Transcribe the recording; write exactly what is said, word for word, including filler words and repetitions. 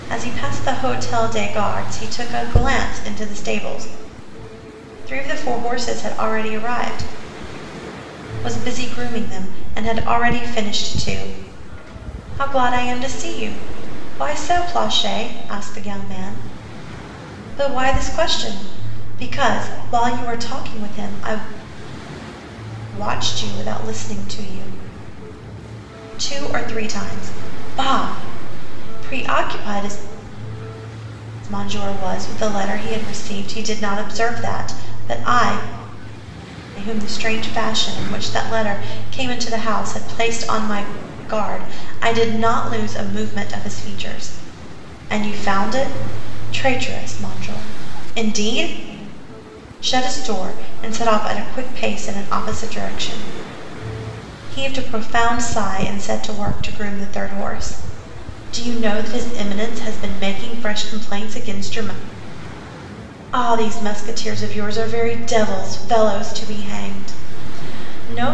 As he passed the Hotel des Gardes, he took a glance into the stables. Three of the four horses had already arrived, was busy grooming them, and had already finished two. "How glad I am to see you." "Why so, Planchet?" asked the young man. "But why this question?" "Because, while you were talking with him, I watched you without listening to you. Two or three times. Bah! Preoccupied as Monsieur was with the letter he had received, he did not observe that, but I, whom the strange fashion in which that letter came into the house had placed on my guard, I did not lose a movement of his features. "And you found it?" "Traitorous, Monsieur." "Indeed?" Shut his door, and set off at a quick pace in an opposite direction. Heaved a profound sigh, and set to work to groom the third horse. "Do you know that his Eminence has been making fresh complaints against your master?" "Ah, these musketeers of yours are very devils, fellows to be hanged." "No,